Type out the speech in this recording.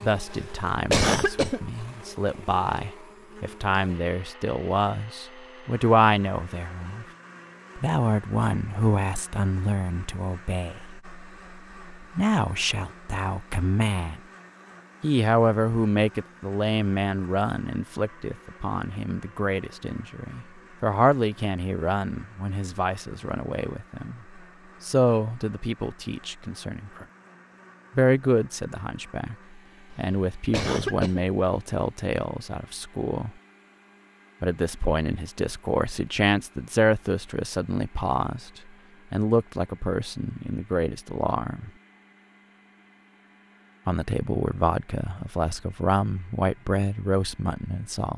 Thus did time pass with me and slip by, if time there still was. What do I know thereof? Thou art one who hast unlearned to obey. Now shalt thou command. He, however, who maketh the lame man run, inflicteth upon him the greatest injury. For hardly can he run when his vices run away with him. So did the people teach concerning Christ. Very good, said the hunchback. And with pupils one may well tell tales out of school. But at this point in his discourse it chanced that Zarathustra suddenly paused, and looked like a person in the greatest alarm. On the table were vodka, a flask of rum, white bread, roast mutton, and salt.